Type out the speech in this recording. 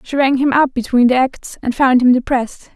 She rang him up between the acts and found him depressed.